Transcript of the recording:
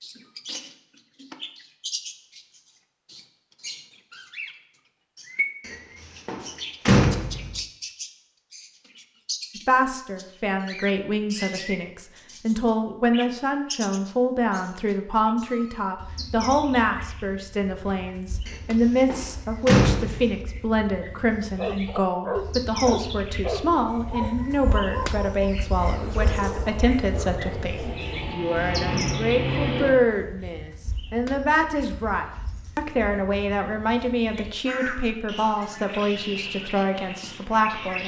Faster fanned the great wings of the phoenix, until when the sun shone full down through the palm tree top, the whole mass burst into flames, in the midst of which the phoenix blended crimson and gold. But the holes were too small, and no bird but a bank swallow would have attempted such a thing. "You are an ungrateful bird, miss, and the bat is right," back there in a way that reminded me of the chewed paper balls that boys used to throw against the blackboard